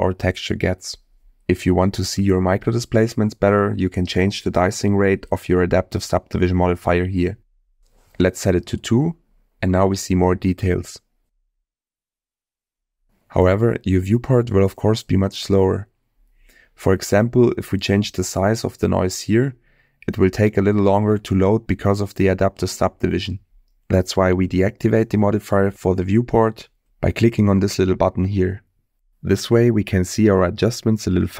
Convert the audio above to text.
or texture gets. If you want to see your micro displacements better, you can change the dicing rate of your adaptive subdivision modifier here. Let's set it to 2, and now we see more details. However, your viewport will of course be much slower. For example, if we change the size of the noise here, it will take a little longer to load because of the adaptive subdivision. That's why we deactivate the modifier for the viewport by clicking on this little button here. This way we can see our adjustments a little